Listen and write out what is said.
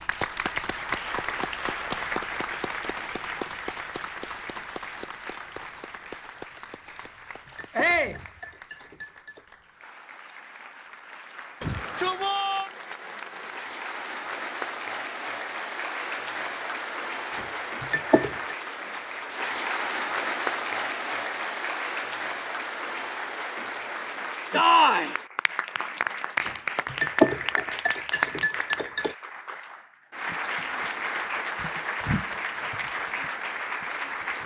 Hey! Come on! Die!